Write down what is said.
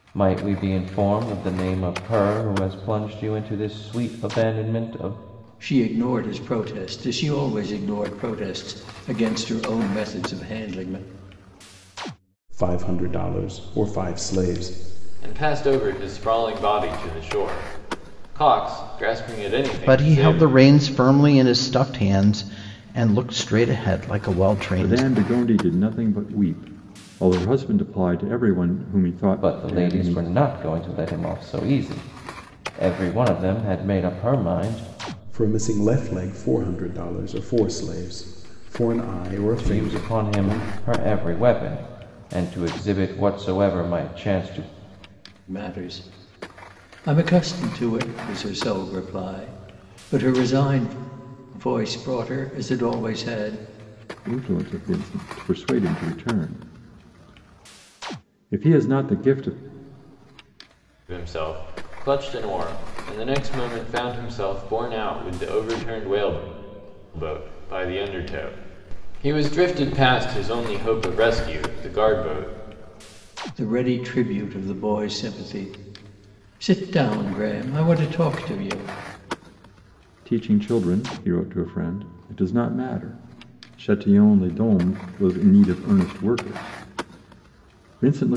Might we be informed of the name of her who has plunged you into this sweet abandonment of... She ignored his protest, as she always ignored protests against her own methods of handling them. $500 or 5 slaves. And passed over his sprawling body to the shore. Cox, grasping at anything... But he held the reins firmly in his stuffed hands and looked straight ahead like a well-trained... Madame de Gondi did nothing but weep, while her husband applied to everyone whom he thought... But the ladies were not going to let him off so easy. Every one of them had made up her mind. For a missing left leg, $400 or 4 slaves. For an eye or a finger. To use upon him her every weapon, and to exhibit whatsoever might chance to... matters. I'm accustomed to it, was her sole reply. But her resigned voice brought her, as it always had, influence of Vincent to persuade him to return. If he has not the gift of himself, clutched an oar, and the next moment found himself borne out with the overturned whaleboat by the undertow. He was drifted past his only hope of rescue, the guard boat. The ready tribute of the boy's sympathy. Sit down, Graham. I want to talk to you. Teaching children, he wrote to a friend, it does not matter. Châtillon-les-Dombes was in need of earnest workers. Vincent